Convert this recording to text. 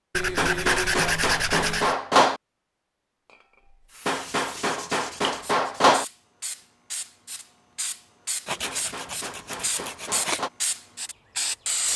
(no speech)